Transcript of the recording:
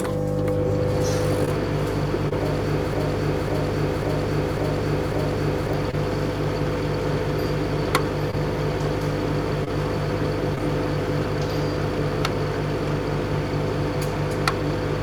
(no speech)